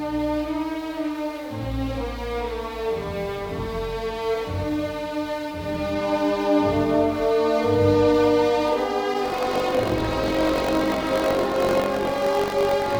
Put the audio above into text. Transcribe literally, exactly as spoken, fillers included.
(no speech)